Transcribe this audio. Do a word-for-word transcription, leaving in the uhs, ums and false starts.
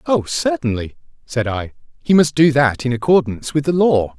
"Oh, certainly," said I. "He must do that in accordance with the law."